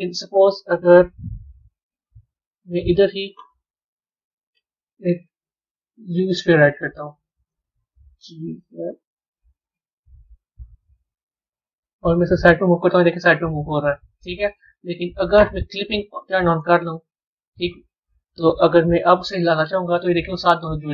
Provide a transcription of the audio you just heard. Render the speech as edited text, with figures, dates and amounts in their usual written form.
Suppose अगर मैं इधर ही एक व्यू स्फीयर ऐड करता हूँ और मैं इसे साइड में मूव करता हूँ, देखिए साइड में मूव हो रहा है, ठीक है। लेकिन अगर मैं क्लिपिंग टर्न ऑन कर लूँ, ठीक, तो अगर मैं अब से हिलाना चाहूंगा तो ये देखिए वो साथ दोनों जुड़